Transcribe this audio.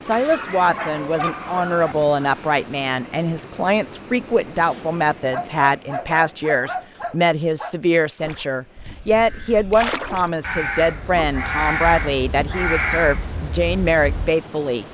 Silas Watson was an honorable and upright man, and his client's frequent doubtful methods had, in past years, met his severe censure. Yet he had once promised his dead friend, Tom Bradley, that he would serve Jane Merrick faithfully.